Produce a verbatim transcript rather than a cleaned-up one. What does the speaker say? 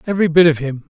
every bit of him.